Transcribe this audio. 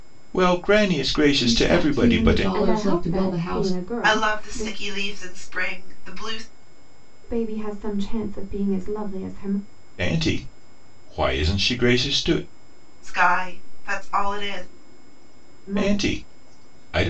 Well, Granny is gracious to everybody but I love the sticky leaves in spring, the blue... Baby has some chance of being as lovely as her... Auntie, why isn't she gracious to... Sky, that's all it is. Auntie, I